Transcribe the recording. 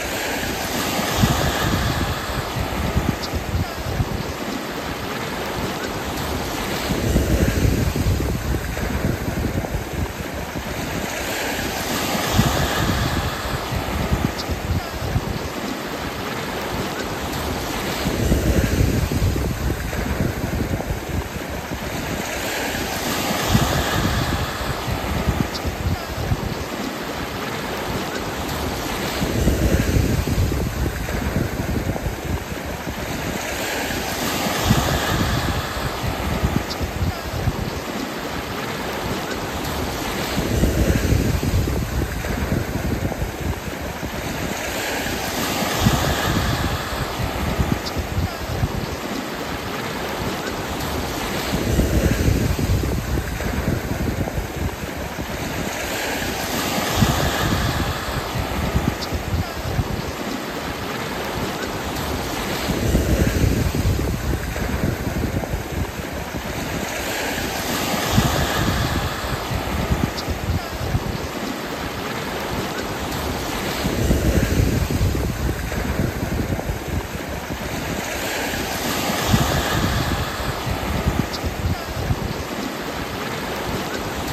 (no speech)